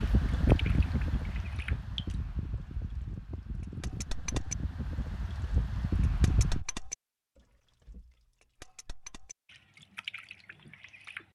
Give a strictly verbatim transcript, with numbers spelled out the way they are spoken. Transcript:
(no speech)